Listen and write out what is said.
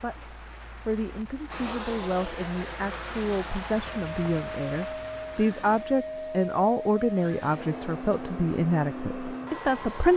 But for the inconceivable wealth in the actual possession of the young heir, these objects and all ordinary objects were felt to be inadequate.